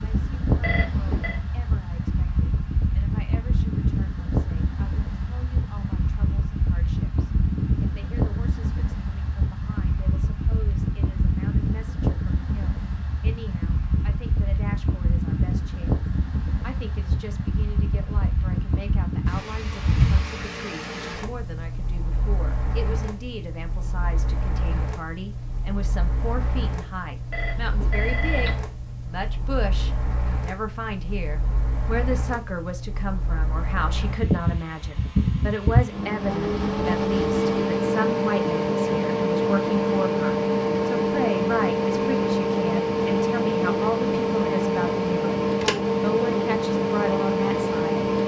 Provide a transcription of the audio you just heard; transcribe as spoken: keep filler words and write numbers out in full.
Of ample size to contain the party, and was some four feet in height. Mountains very big, much bush, never find here. Where the succor was to come from, or how, she could not imagine. But it was evident, at least, that some white man was here and was working for her. So pray write as quick as you can, and tell me how all the people is about the neighborhood. No one catches the bridle on that side.